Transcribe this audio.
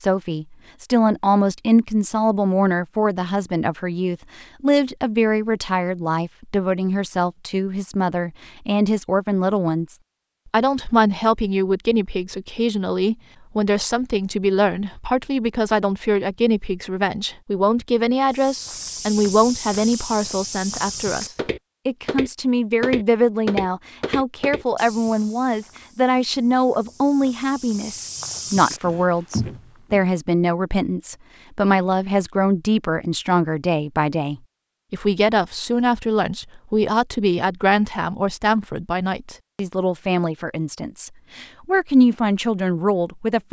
Sophie, still an almost inconsolable mourner for the husband of her youth, lived a very retired life, devoting herself to his mother and his orphan little ones. "I don't mind helping you with guinea pigs occasionally, when there's something to be learned, partly because I don't fear a guinea pig's revenge. We won't give any address, and we won't have any parcels sent after us." It comes to me very vividly now how careful everyone was that I should know of only happiness. Not for worlds. There has been no repentance, but my love has grown deeper and stronger day by day. "If we get off soon after lunch, we ought to be at Grantham or Stamford by night." These little family, for instance. Where can you find children ruled with a